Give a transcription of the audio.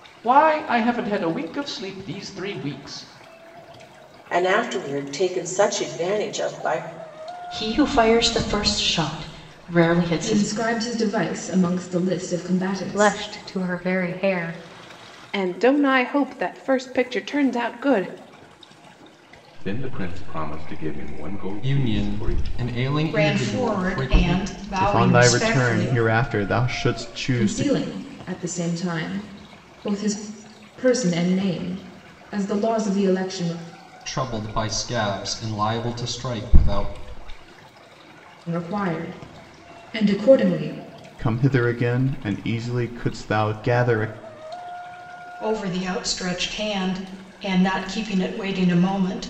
Why, I haven't had a wink of sleep these 3 weeks. And afterward taken such advantage of by... He who fires the first shot rarely hits his... He inscribes his device amongst the list of combatants. Blushed to her very hair. And don't I hope that first picture turns out good. Then the prince promised to give him 1 gold Union, an ailing ran forward and, if on thy return hereafter thou shouldst choose concealing, at the same time, both his person and name, as the laws of the election troubled by scabs and liable to strike without required, and accordingly come hither again, and easily couldst thou gather over the outstretched hand, and not keeping it waiting a moment,